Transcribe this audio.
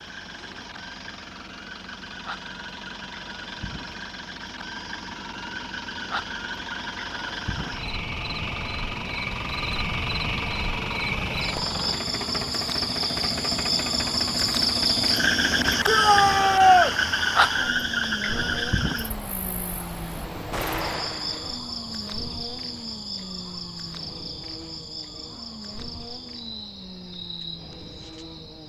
(no speech)